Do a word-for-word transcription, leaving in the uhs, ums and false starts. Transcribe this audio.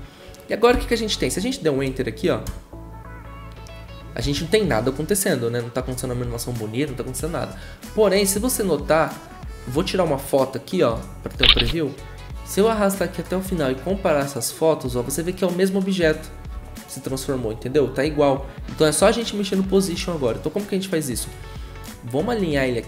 E agora o que, que a gente tem? Se a gente der um Enter aqui, ó, a gente não tem nada acontecendo, né? Não tá acontecendo uma animação bonita, não tá acontecendo nada. Porém, se você notar, vou tirar uma foto aqui, ó, para ter um preview. Se eu arrastar aqui até o final e comparar essas fotos, ó, você vê que é o mesmo objeto que se transformou, entendeu? Tá igual. Então é só a gente mexer no position agora. Então como que a gente faz isso? Vamos alinhar ele